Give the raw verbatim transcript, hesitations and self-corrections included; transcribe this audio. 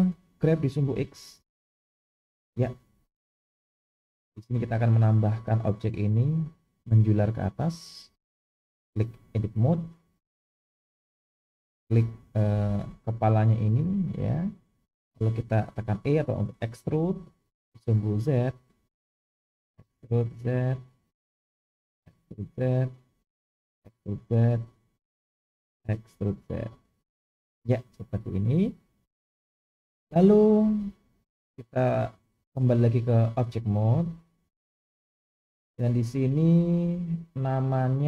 grab di sumbu X. Ya. Di sini kita akan menambahkan objek ini menjular ke atas. Klik edit mode. Klik eh, kepalanya ini ya. Lalu kita tekan E atau untuk extrude sumbu Z. Extrude Z. Extrude Z. Extrude Z. Extrude Z. Ya, seperti ini. Lalu kita kembali lagi ke object mode. Dan di sini namanya